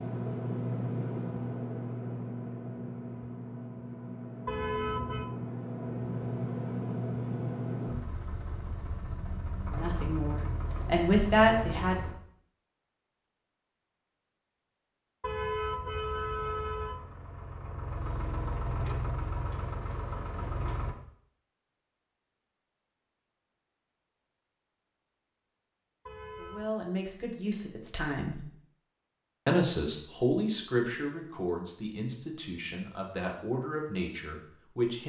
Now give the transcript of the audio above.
Nothing more. And with that, they had the will and makes good use of its time. Genesis, Holy Scripture records the institution of that order of nature which